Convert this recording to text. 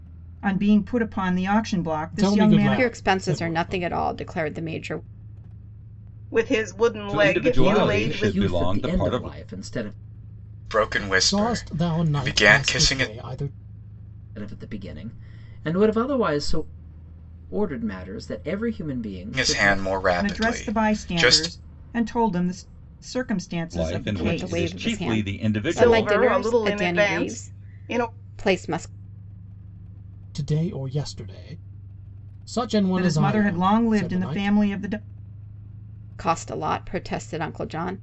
On being put upon the auction block, this young man... Your expenses are nothing at all, declared the major. With his wooden leg, he laid with youth at the end of life instead of... Broken whisper. He began kissing it at the beginning, and would have otherwise so ordered matters that every human being... His hand more rapidly. And addressed the bystanders and told them the circumstances of the case. Life in which is chiefly the individual. So like dinners a little at Danny Reeves, place must... Today or yesterday. Such an one as his mother had long lived in the family of the... Cost a lot, protested Uncle John.